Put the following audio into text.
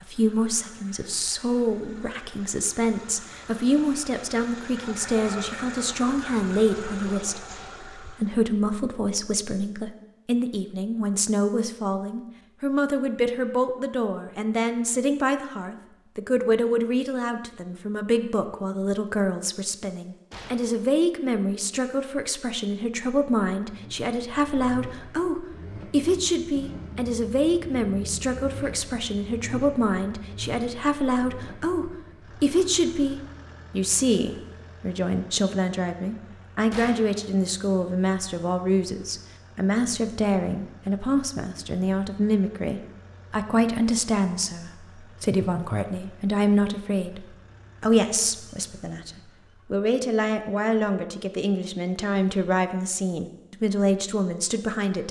A few more seconds of soul-racking suspense. A few more steps down the creaking stairs and she felt a strong hand laid upon her wrist, and heard a muffled voice whisper in English. In the evening, when snow was falling, her mother would bid her bolt the door, and then, sitting by the hearth, the good widow would read aloud to them from a big book while the little girls were spinning. And as a vague memory struggled for expression in her troubled mind, she added half aloud, "Oh, if it should be..." And as a vague memory struggled for expression in her troubled mind, she added half aloud, "Oh, if it should be..." "You see," rejoined Chauvelin dryly, "I graduated in the school of a master of all ruses, a master of daring, and a past master in the art of mimicry." "I quite understand, sir," said Yvonne quietly, "and I am not afraid." "Oh yes," whispered the latter. "We'll wait a while longer to give the Englishmen time to arrive on the scene." The middle-aged woman stood behind it,